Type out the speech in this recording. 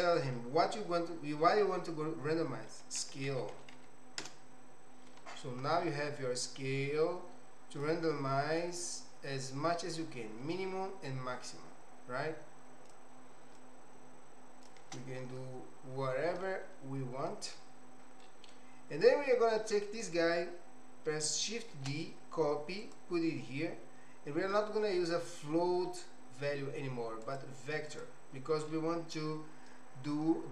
Tell him what you want to randomize. Scale. So now you have your scale to randomize as much as you can, minimum and maximum, right? We can do whatever we want. And then we are going to take this guy, press Shift D, copy, put it here, and we are not going to use a float value anymore, but vector, because we want to do